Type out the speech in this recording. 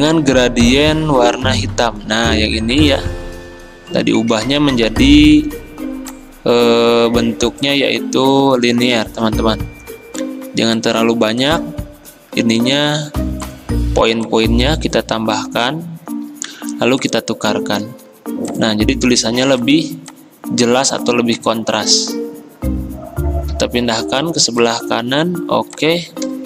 dengan gradien warna hitam. Nah, yang ini ya, tadi ubahnya menjadi bentuknya yaitu linear, teman-teman. Jangan terlalu banyak ininya, poin-poinnya kita tambahkan, lalu kita tukarkan. Nah, jadi tulisannya lebih jelas atau lebih kontras. Kita pindahkan ke sebelah kanan. Oke.